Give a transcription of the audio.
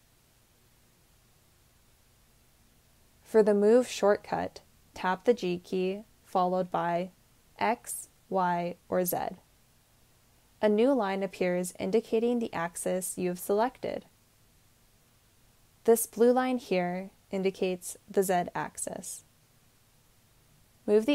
For the move shortcut, tap the G key followed by X, Y, or Z. A new line appears indicating the axis you have selected. This blue line here indicates the Z axis. Move the